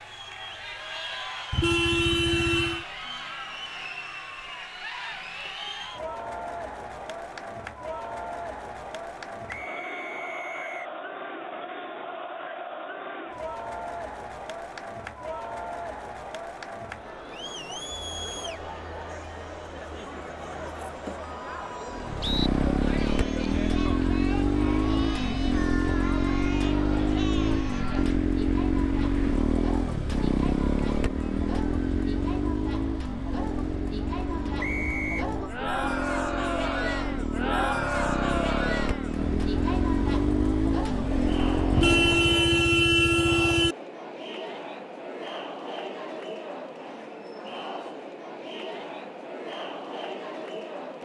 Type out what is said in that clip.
(no speech)